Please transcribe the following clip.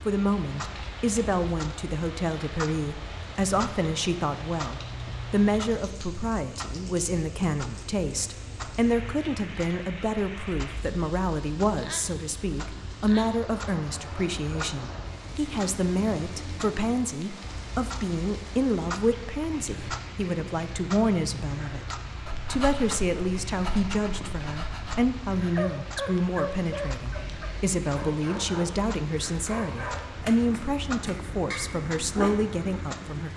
For the moment, Isabelle went to the Hôtel de Paris as often as she thought well. The measure of propriety was in the canon of taste, and there couldn't have been a better proof that morality was, so to speak, a matter of earnest appreciation. He has the merit, for Pansy, of being in love with Pansy. He would have liked to warn Isabelle of it, to let her see at least how he judged for her, and how he knew it grew more penetrating. Isabelle believed she was doubting her sincerity, and the impression took force from her slowly getting up from her